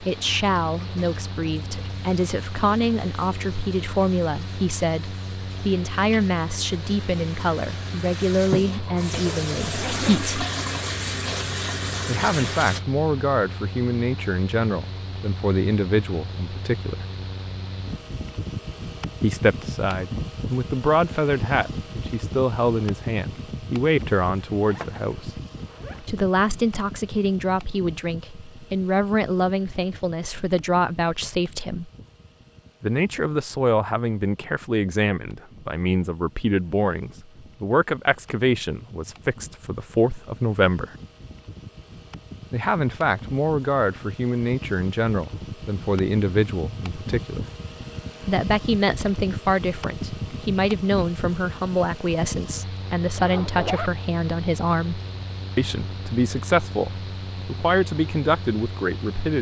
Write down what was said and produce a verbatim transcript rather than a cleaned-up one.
It shall, Noakes breathed, and as if conning an oft-repeated formula, he said, the entire mass should deepen in color, regularly and evenly. Heat. We have in fact more regard for human nature in general than for the individual in particular. He stepped aside, and with the broad-feathered hat, which he still held in his hand, he waved her on towards the house. To the last intoxicating drop he would drink, in reverent loving thankfulness for the draught vouchsafed him. The nature of the soil having been carefully examined, by means of repeated borings, the work of excavation was fixed for the fourth of November. They have in fact more regard for human nature in general than for the individual in particular. That Becky meant something far different, he might have known from her humble acquiescence and the sudden touch of her hand on his arm. To be successful, required to be conducted with great rapidity.